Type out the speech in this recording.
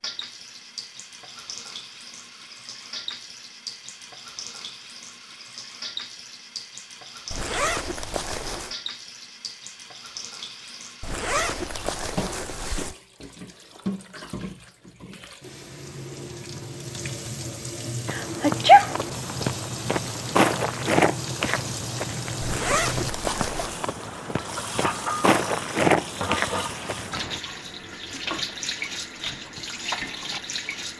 (no speech)